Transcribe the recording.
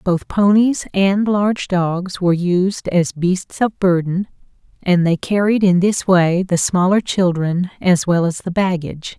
Both ponies and large dogs were used as beasts of burden, and they carried in this way the smaller children as well as the baggage.